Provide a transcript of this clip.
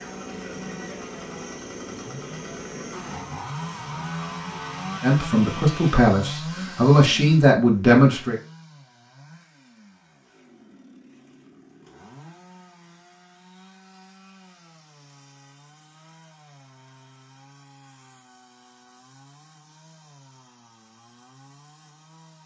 And from the Crystal Palace of a machine that would demonstrate